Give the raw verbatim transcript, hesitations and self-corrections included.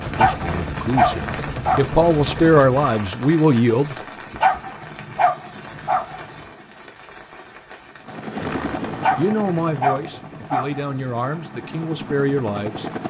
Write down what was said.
First part of the cruise here. If Paul will spare our lives, we will yield. You know my voice. If you lay down your arms, the king will spare your lives.